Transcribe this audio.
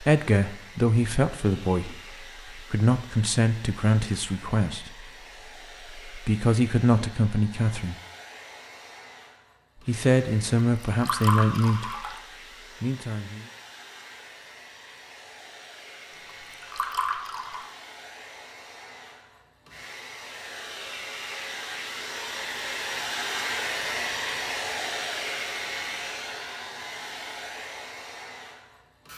Edgar, though he felt for the boy, could not consent to grant his request, because he could not accompany Catherine. He said in summer perhaps they might meet. Meantime,